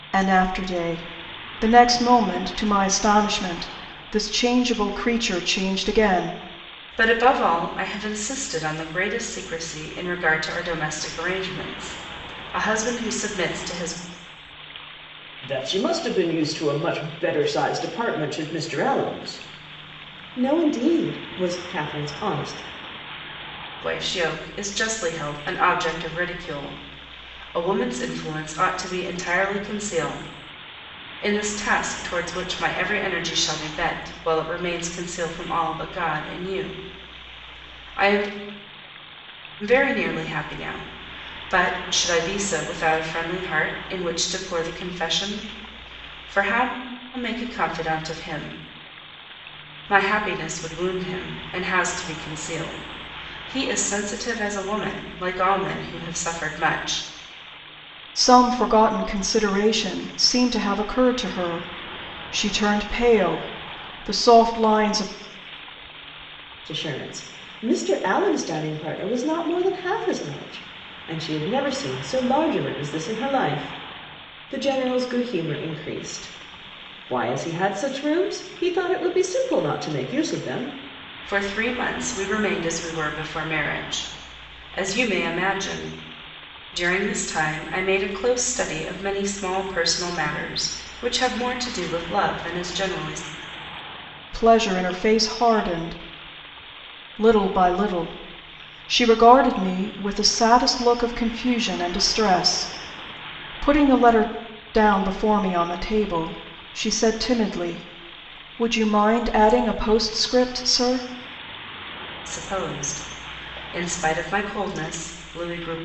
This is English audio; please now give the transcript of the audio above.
and after day. The next moment, to my astonishment, this changeable creature changed again. But above all, I have insisted on the greatest secrecy in regard to our domestic arrangements. A husband who submits to his... That she must have been used to a much better-sized apartment at Mr. Allen's. No, indeed, was Catherine's honest. Wife's yoke is justly held an object of ridicule. A woman's influence ought to be entirely concealed. In this task towards which my every energy shall be bent, while it remains concealed from all but God and you. I am very nearly happy now, but should I be so without a friendly heart in which to pour the confession? For how make a confidant of him? My happiness would wound him, and has to be concealed. He is sensitive as a woman, like all men who have suffered much. Some forgotten consideration seemed to have occurred to her. She turned pale. The soft lines of... To Sherman's, Mr. Allen's dining partner was not more than half as large, and she had never seen so large a room as this in her life. The General's good humor increased. Why, as he had such rooms, he thought it would be simple not to make use of them. For 3 months we remained as we were before marriage. As you may imagine, during this time I made a close study of many small personal matters, which have more to do with love than is generally... Pleasure in her face hardened. Little by little, she regarded me with the saddest look of confusion and distress. Putting the letter down before me on the table, she said timidly, "Would you mind adding a postscript, sir?" Supposed. In spite of my coldness, Louis grew